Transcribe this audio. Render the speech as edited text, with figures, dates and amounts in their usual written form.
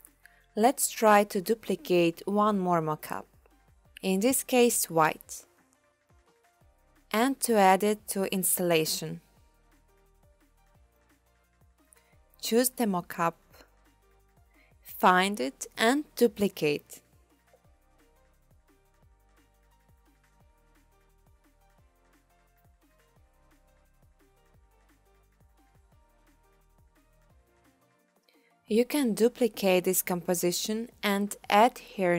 Let's try to duplicate one more mockup, in this case white, and to add it to installation. Choose the mockup, find it and duplicate. You can duplicate this composition and add here